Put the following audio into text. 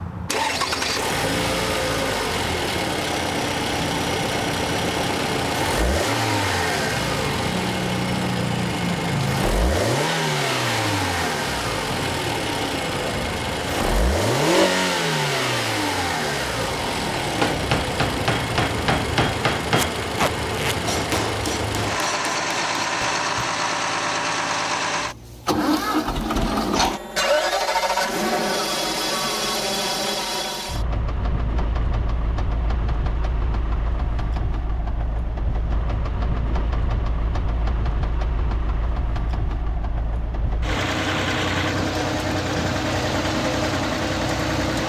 (no speech)